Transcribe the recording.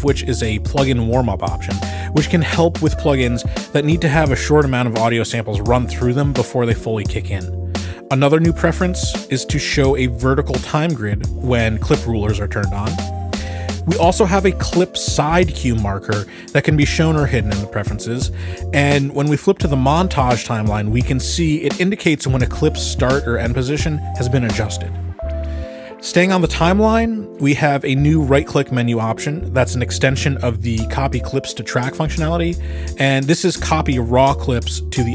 which is a plugin warm-up option, which can help with plugins that need to have a short amount of audio samples run through them before they fully kick in. Another new preference is to show a vertical time grid when clip rulers are turned on. We also have a clip side cue marker that can be shown or hidden in the preferences, and when we flip to the montage timeline, we can see it indicates when a clip's start or end position has been adjusted. Staying on the timeline, we have a new right-click menu option that's an extension of the copy clips to track functionality, and this is copy raw clips to the